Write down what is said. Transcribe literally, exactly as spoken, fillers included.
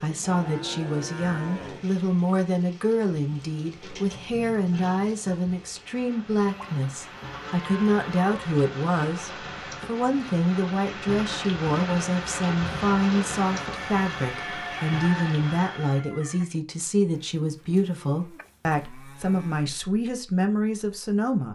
I saw that she was young, little more than a girl indeed, with hair and eyes of an extreme blackness. I could not doubt who it was. For one thing, the white dress she wore was of some fine, soft fabric, and even in that light it was easy to see that she was beautiful. In fact, some of my sweetest memories of Sonoma